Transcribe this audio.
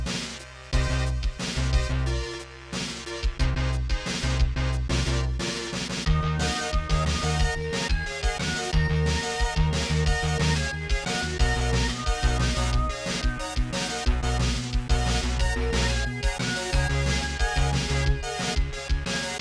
(no speech)